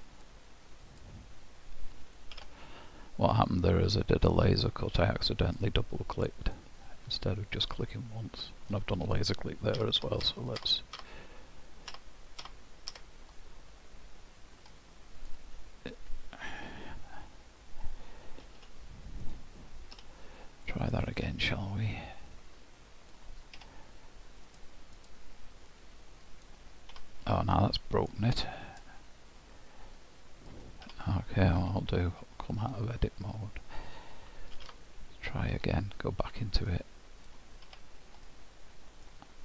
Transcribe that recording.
What happened there is I did a laser cut. I accidentally double clicked instead of just clicking once, and I've done a laser click there as well, so let's try that again, shall we? Oh, now that's broken it. Okay, what I'll do, I'll come out of edit mode. Try again, go back into it.